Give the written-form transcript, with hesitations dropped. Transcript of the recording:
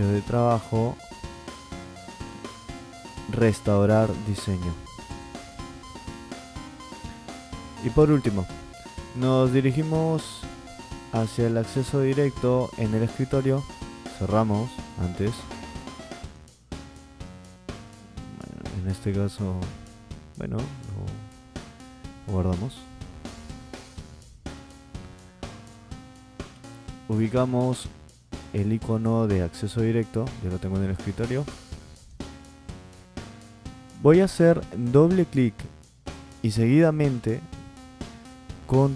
de trabajo, restaurar diseño. Y por último, nos dirigimos hacia el acceso directo en el escritorio. Cerramos antes. En este caso, bueno, lo guardamos. Ubicamos el icono de acceso directo, yo lo tengo en el escritorio. Voy a hacer doble clic y seguidamente